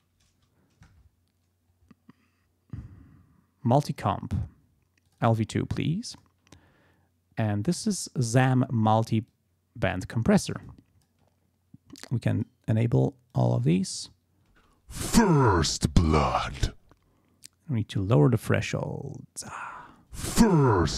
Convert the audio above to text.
multi-comp LV2, please. And this is ZAM multi-band compressor. We can enable all of these. First blood. We need to lower the thresholds. First